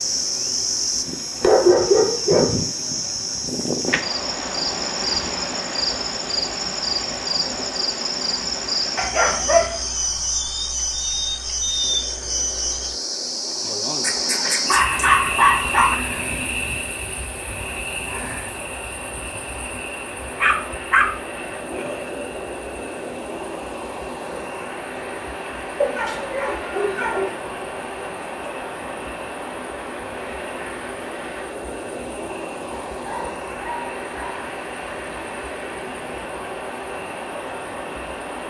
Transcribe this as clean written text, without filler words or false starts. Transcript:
(no speech)